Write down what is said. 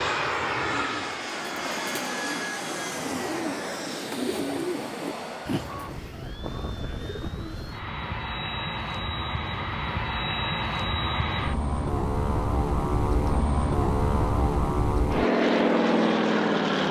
(no speech)